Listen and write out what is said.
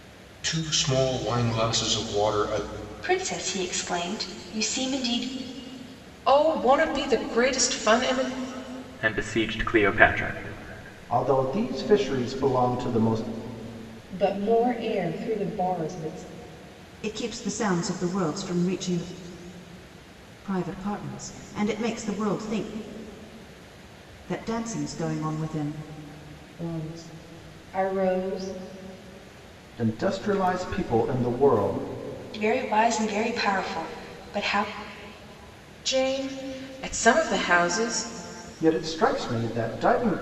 2 small wine glasses of water. Princess, he exclaimed, you seem indeed... Oh, won't it be the greatest fun, and besieged Cleopatra. Although these fisheries belong to the most... But more air through the bars of its... It keeps the sounds of the worlds from reaching private apartments, and it makes the world think that dancing's going on within. I rose. Industrialized people in the world. Very wise and very powerful, but how... Jane, at some of the houses... Yet it strikes me that diving